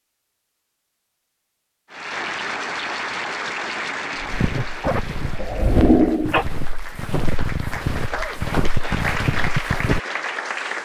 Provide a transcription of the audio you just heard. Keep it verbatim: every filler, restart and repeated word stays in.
(no speech)